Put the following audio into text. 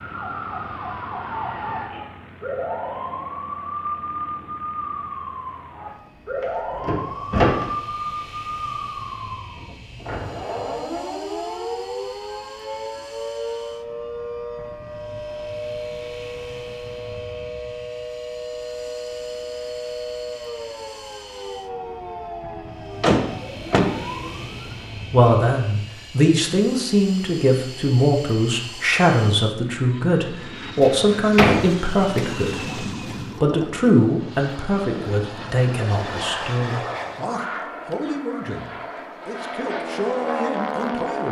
Well then, these things seem to give to mortals shadows of the true good, or some kind of imperfect good. But the true and perfect good they cannot restore. Ah, Holy Virgin, it's kept surely untold.